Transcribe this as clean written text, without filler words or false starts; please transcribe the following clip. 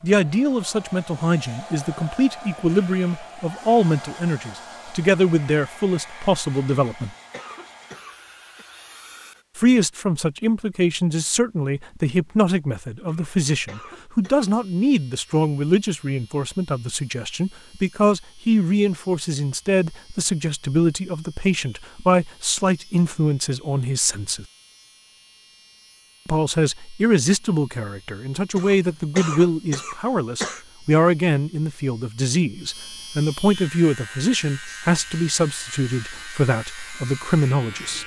The ideal of such mental hygiene is the complete equilibrium of all mental energies, together with their fullest possible development. Freest from such implications is certainly the hypnotic method of the physician, who does not need the strong religious reinforcement of the suggestion, because he reinforces instead the suggestibility of the patient by slight influences on his senses. Impulse has irresistible character in such a way that the good will is powerless. We are again in the field of disease, and the point of view of the physician has to be substituted for that of the criminologist.